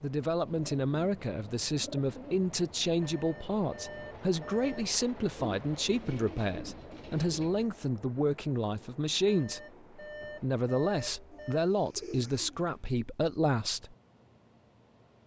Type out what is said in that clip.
The development in America of the system of interchangeable parts has greatly simplified and cheapened repairs and has lengthened the working life of machines. Nevertheless, their lot is the scrap heap at last.